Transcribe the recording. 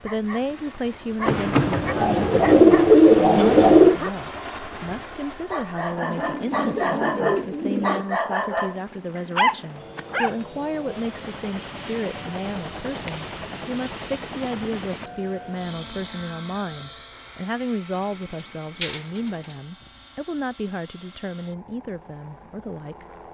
But then they who place human identity in consciousness must consider how they will make the infant Socrates the same man with Socrates after the resurrection. To inquire what makes the same spirit, man, or person, we must fix the ideas of spirit, man, or person in our mind, and having resolved with ourselves what we mean by them, it will not be hard to determine in either of them, or the like,